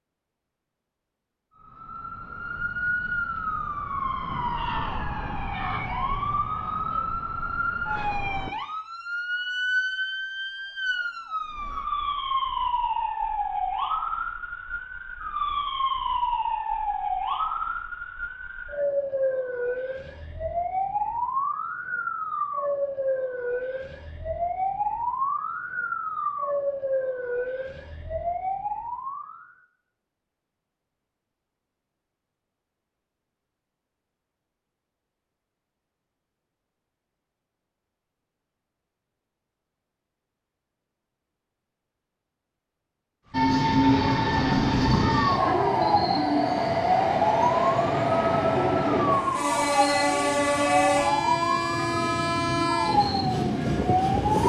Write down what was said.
(no speech)